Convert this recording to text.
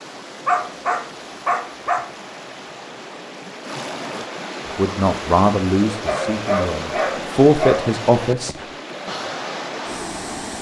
Would not rather lose his seat in the ring, forfeit his office,